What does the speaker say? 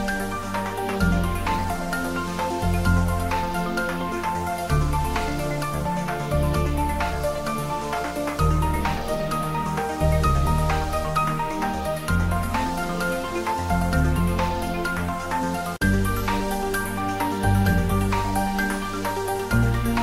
(no speech)